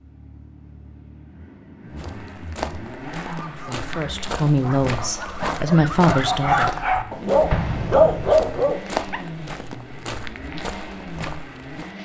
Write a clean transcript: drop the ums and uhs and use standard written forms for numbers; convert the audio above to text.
First, call me Lois, as my father's daughter.